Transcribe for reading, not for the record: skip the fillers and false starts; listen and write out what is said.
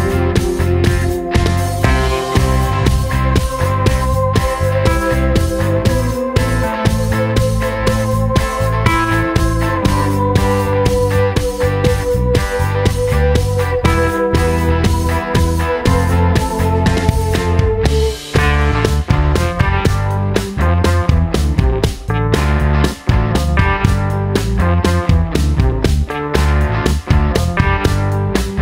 (no speech)